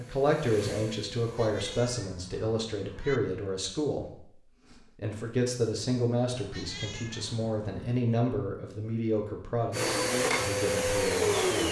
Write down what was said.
A collector is anxious to acquire specimens to illustrate a period or a school, and forgets that a single masterpiece can teach us more than any number of the mediocre products of a given period.